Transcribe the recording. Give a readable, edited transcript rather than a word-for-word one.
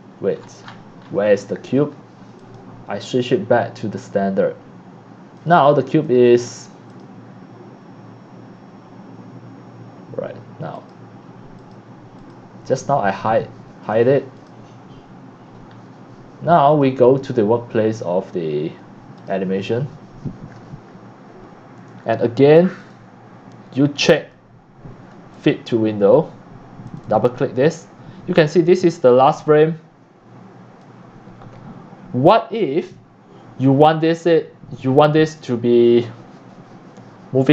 Wait, where is the cube? I switch it back to the standard. Now the cube is right now. Just now I hide it. Now we go to the workplace of the animation, and again you check fit to window, double click this. You can see this is the last frame. What if you want this to be